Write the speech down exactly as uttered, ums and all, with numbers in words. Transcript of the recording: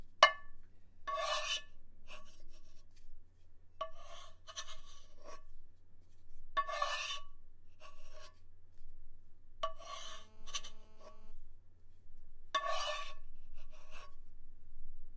(no speech)